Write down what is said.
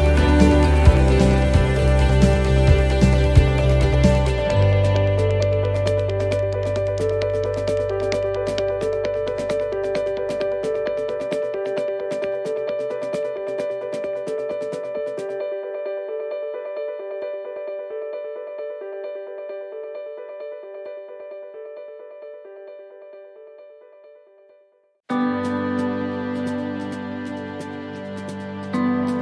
(no speech)